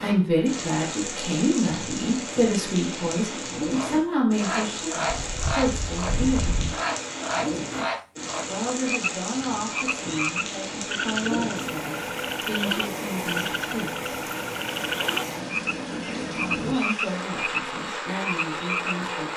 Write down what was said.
I'm very glad you came, Daddy, said the sweet voice. It somehow made her shiver. Barbara had gone off to see that Mr. Carlisle said, being just something to do. One felt anxious, and